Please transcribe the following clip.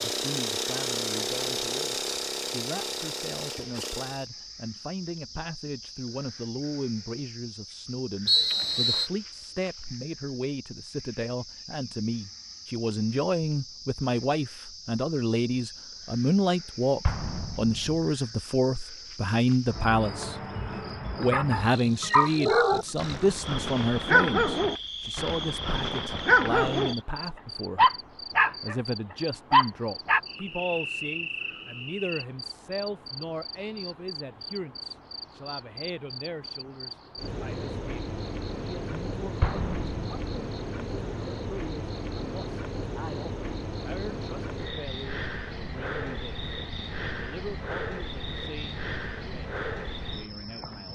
Seeing the shadow return to earth, she wraps herself in her plaid, and finding a passage through one of the low embrasures of Snowdon, with a fleet step made her way to the citadel and to me. She was enjoying, with my wife and other ladies, a moonlight walk on the shores of the Forth behind the palace, when, having strayed at some distance from her friends, she saw this packet lying in the path before her, as if it had just been dropped. Keep all safe, and neither himself nor any of his adherents shall have a head on their shoulders by this way. Our trusted fellow, Brother Deliver copies of the same, wearing out my